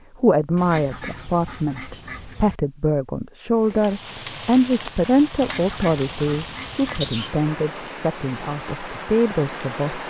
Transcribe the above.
who admired the apartment, patted Berg on the shoulder, and with parental authority took her intended setting out of the table d'hote